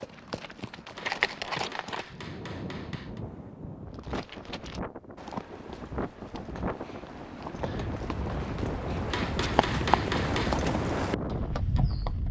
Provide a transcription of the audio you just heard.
(no speech)